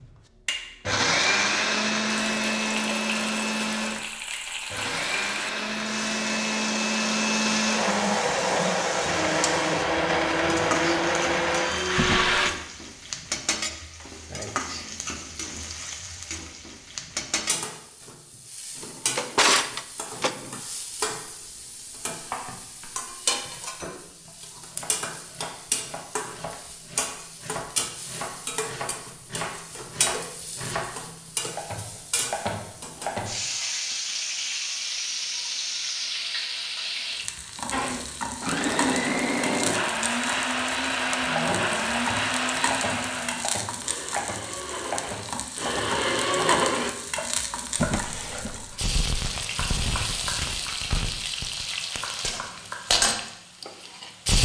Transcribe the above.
(no speech)